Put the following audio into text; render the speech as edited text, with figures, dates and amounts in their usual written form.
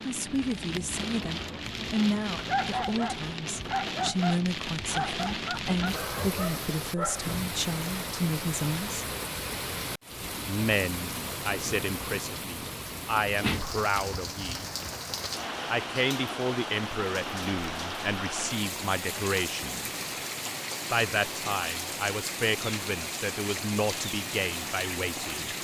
How sweet of you to say that. And now, of all times, she murmured quite softly, and looking up for the first time shyly to meet his eyes. Men, I said impressively, I am proud of ye. I came before the Emperor at noon and received my decoration. By that time, I was fair convinced that it was not to be gained by waiting.